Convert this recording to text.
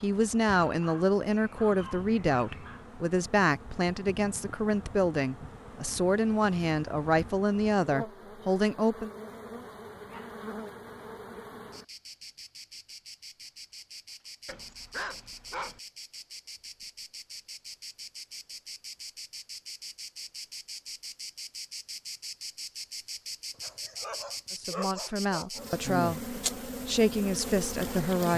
He was now in the little inner court of the redoubt, with his back planted against the Corinth building, a sword in one hand, a rifle in the other, holding open. Of Montfermeil, Latrell, shaking his fist at the horizon.